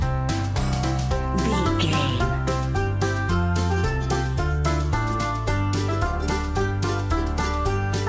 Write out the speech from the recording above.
(no speech)